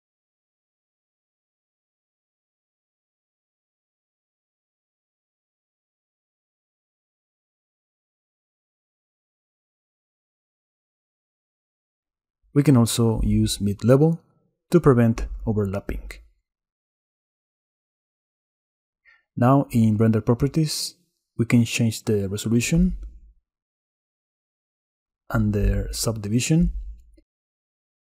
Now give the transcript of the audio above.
We can also use mid-level to prevent overlapping. Now in render properties, we can change the resolution. Under subdivision,